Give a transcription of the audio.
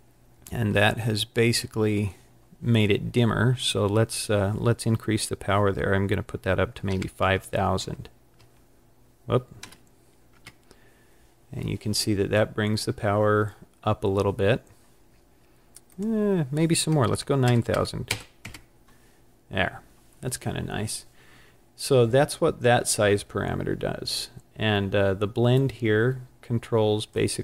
and that has basically made it dimmer. So let's increase the power there. I'm going to put that up to maybe 5,000. Whoop. And you can see that that brings the power up a little bit. Maybe some more. Let's go 9,000. There. That's kind of nice. So that's what that size parameter does. And the blend here controls basically